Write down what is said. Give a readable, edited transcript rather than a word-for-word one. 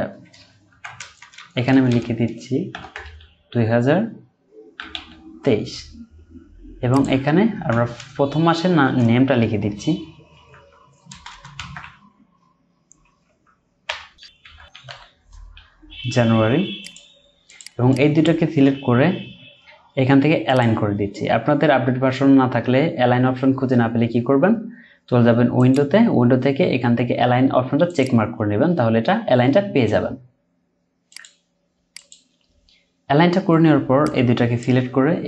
এখানে আমি লিখে দিচ্ছি 2023 এবং এখানে আমরা প্রথম মাসের নেমটা লিখে দিচ্ছি। জানুয়ারি এবং এই দুটোকে সিলেক্ট করে এখান থেকে অ্যালাইন করে দিচ্ছি। আপনাদের আপডেট ভার্সন না থাকলে অ্যালাইন অপশন খুঁজে না পেলে কি করবেন, চলে যাবেন উইন্ডো থেকে এখান থেকে অ্যালাইন অপশনটা চেক মার্ক করে নেবেন, তাহলে এটা অ্যালাইনটা পেয়ে যাবেন। অ্যালাইনটা করে নেওয়ার পর এই দুটাকে সিলেক্ট করে